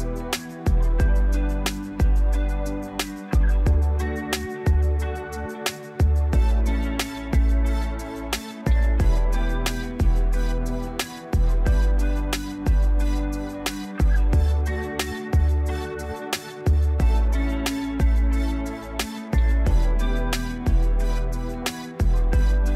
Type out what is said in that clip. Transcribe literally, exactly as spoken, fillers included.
(no speech)